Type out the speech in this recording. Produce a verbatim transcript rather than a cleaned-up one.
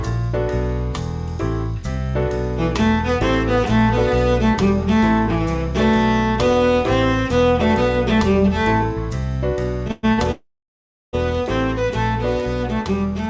(no speech)